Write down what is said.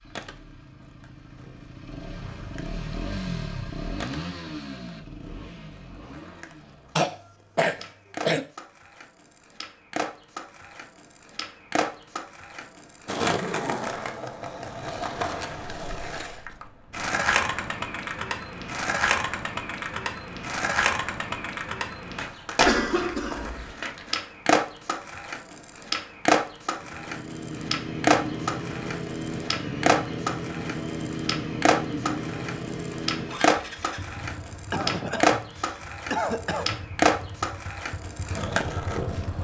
(no speech)